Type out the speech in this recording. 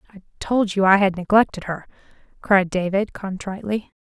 I told you I had neglected her," cried David contritely.